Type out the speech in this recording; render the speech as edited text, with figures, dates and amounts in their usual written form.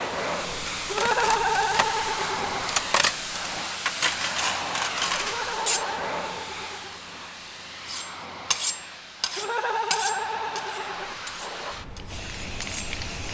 (no speech)